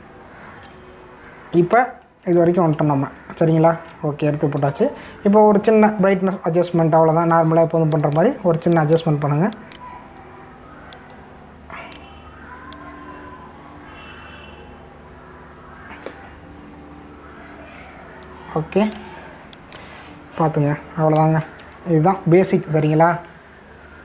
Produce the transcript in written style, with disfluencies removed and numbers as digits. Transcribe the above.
இப்போ இது வரைக்கும் வந்துட்டோம் நம்ம, சரிங்களா? ஓகே, எடுத்து போட்டாச்சு. இப்போ ஒரு சின்ன பிரைட்னஸ் அட்ஜஸ்ட்மெண்ட், அவ்வளோதான். நார்மலாக எப்போதும் பண்ணுற மாதிரி ஒரு சின்ன அட்ஜஸ்ட்மெண்ட் பண்ணுங்கள். ஓகே, பார்த்துங்க, அவ்வளோதாங்க. இதுதான் பேசிக், சரிங்களா?